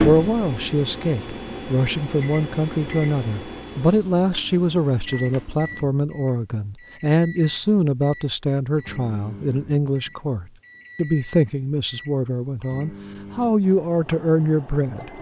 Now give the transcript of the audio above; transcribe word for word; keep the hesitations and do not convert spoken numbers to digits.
For a while she escaped, rushing from one country to another; but at last she was arrested on a platform in Oregon, and is soon about to stand her trial in an English court. "To be thinking," Mrs. Wardour went on, "how you are to earn your bread!